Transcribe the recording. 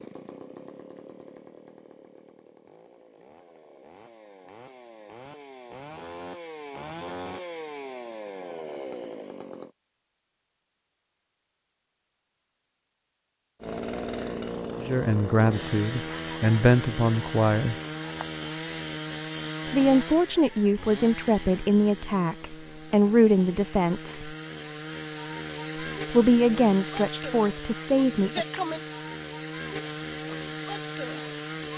And gratitude, and bent upon the choir. The unfortunate youth was intrepid in the attack, and rude in the defense. Will be again stretched forth to save me.